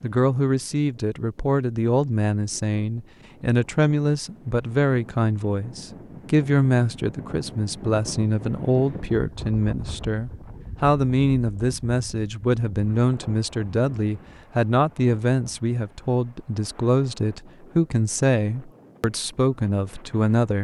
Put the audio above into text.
The girl who received it reported the old man as saying, in a tremulous but very kind voice, "Give your master the Christmas blessing of an old Puritan minister." How the meaning of this message would have been known to Mr. Dudley had not the events we have told disclosed it, who can say? Words spoken of to another.